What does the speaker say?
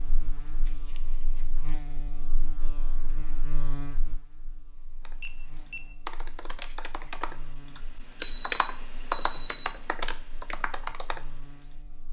(no speech)